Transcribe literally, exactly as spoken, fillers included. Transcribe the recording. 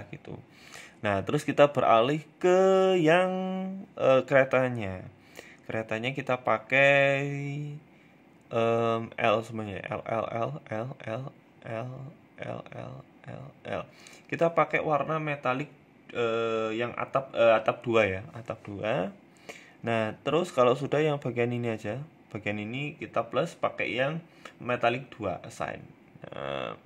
gitu. Nah, terus kita beralih ke yang uh, keretanya. Keretanya kita pakai um, L semuanya, L L L L L L L L L L. Kita pakai warna metalik uh, yang atap uh, atap dua ya, atap dua. Nah, terus kalau sudah yang bagian ini aja, bagian ini kita plus pakai yang metalik dua assign. Nah,